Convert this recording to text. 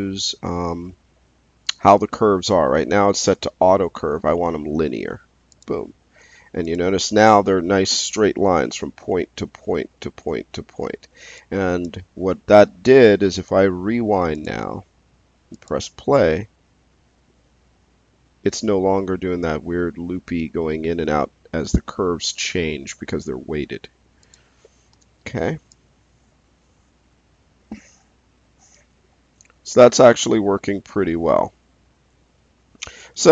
how the curves are. Right now it's set to auto curve. I want them linear. Boom. And you notice now they're nice straight lines from point to point to point to point. And what that did is if I rewind now and press play, it's no longer doing that weird loopy going in and out as the curves change because they're weighted. Okay. So that's actually working pretty well.